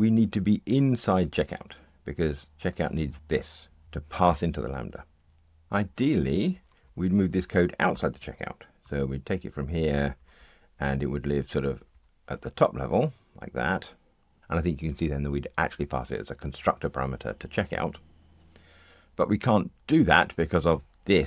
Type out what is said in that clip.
we need to be inside checkout, because checkout needs this to pass into the Lambda. Ideally, we'd move this code outside the checkout. So we'd take it from here and it would live sort of at the top level like that. And I think you can see then that we'd actually pass it as a constructor parameter to checkout. But we can't do that because of this